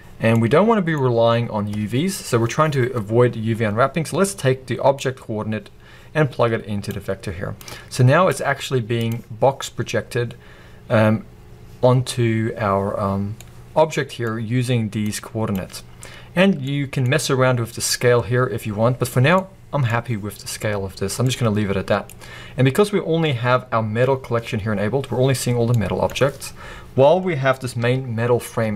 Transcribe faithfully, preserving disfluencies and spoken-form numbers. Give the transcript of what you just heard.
And we don't want to be relying on U Vs, so we're trying to avoid U V unwrapping. So let's take the object coordinate and plug it into the vector here. So now it's actually being box projected um, onto our um, object here using these coordinates. And you can mess around with the scale here if you want, but for now I'm happy with the scale of this. I'm just going to leave it at that. And because we only have our metal collection here enabled, we're only seeing all the metal objects. While we have this main metal frame